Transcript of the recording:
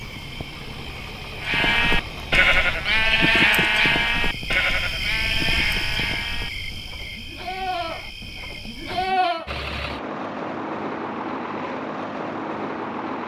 (no speech)